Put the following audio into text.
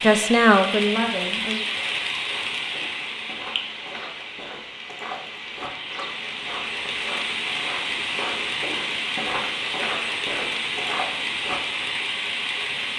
Just now, when loving and